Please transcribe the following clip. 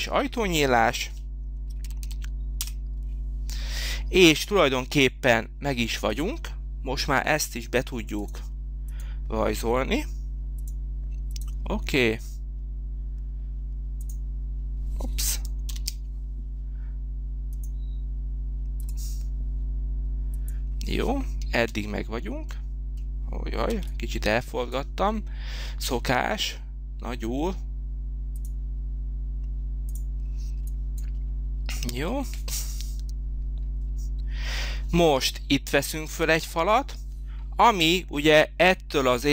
ajtónyílás. És tulajdonképpen meg is vagyunk. Most már ezt is be tudjuk rajzolni. Oké. Ups. Jó, eddig meg vagyunk. Ojjaj, kicsit elforgattam. Szokás. Nagyul. Jó. Most itt veszünk föl egy falat, ami ugye ettől az